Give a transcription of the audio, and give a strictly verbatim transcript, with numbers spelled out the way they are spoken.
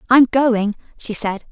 "I'm going," she said.